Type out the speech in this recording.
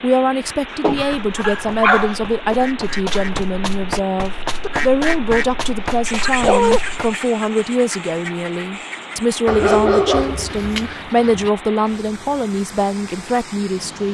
"We are unexpectedly able to get some evidence of identity, gentlemen," he observed. "They're all brought up to the present time, from 400 years ago nearly. It's Mr. Alexander Chilston, manager of the London and Colonies Bank in Threadneedle Street.